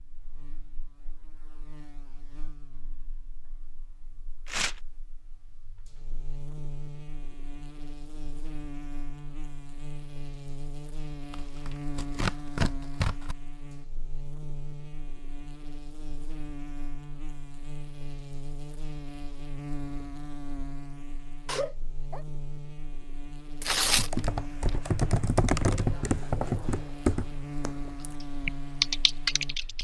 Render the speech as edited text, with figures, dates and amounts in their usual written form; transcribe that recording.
(no speech)